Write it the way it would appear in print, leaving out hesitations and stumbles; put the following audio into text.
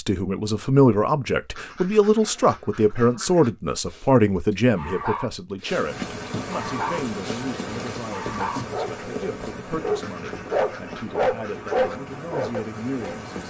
to whom it was a familiar object, would be a little struck with the apparent sordidness of parting with a gem he had professedly cherished, unless he feigned resolution a desire to make some special gift with the purchase money, and Tito added that his little nauseating news